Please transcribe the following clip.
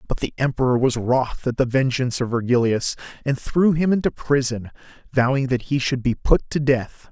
But the emperor was wroth at the vengeance of Virgilius, and threw him into prison, vowing that he should be put to death.